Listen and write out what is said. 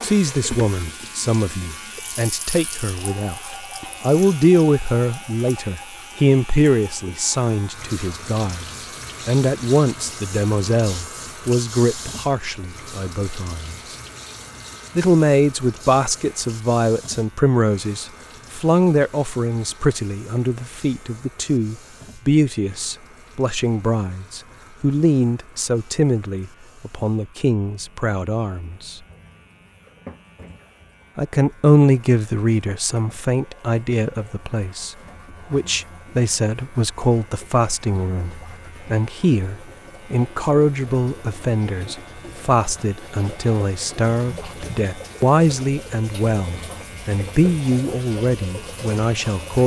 Seize this woman, some of you, and take her without. I will deal with her later." He imperiously signed to his guards, and at once the demoiselle was gripped harshly by both arms. Little maids with baskets of violets and primroses flung their offerings prettily under the feet of the two beauteous, blushing brides who leaned so timidly upon the king's proud arms. I can only give the reader some faint idea of the place, which, they said, was called the fasting room, and here incorrigible offenders fasted until they starved to death. Wisely and well, and be you all ready when I shall call